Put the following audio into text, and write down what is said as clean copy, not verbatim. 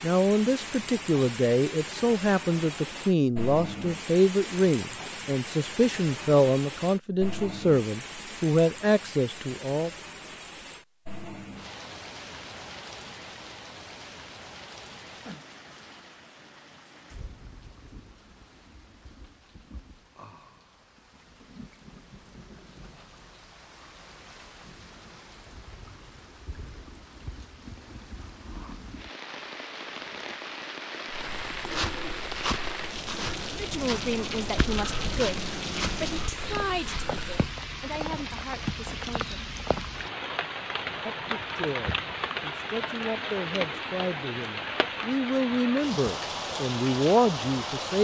Now on this particular day it so happened that the Queen lost her favourite ring, and suspicion fell on the confidential servant who had access to all The original agreement was that he must be good, but he tried to be good, and I hadn't the heart to disappoint him. Up with joy, and stretching up their heads cried to him, "We will remember, and reward you for saving